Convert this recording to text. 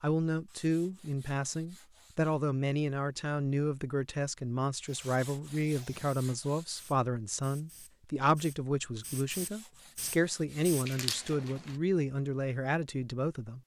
I will note, too, in passing, that although many in our town knew of the grotesque and monstrous rivalry of the Karamazovs, father and son, the object of which was Glushenka, scarcely anyone understood what really underlay her attitude to both of them.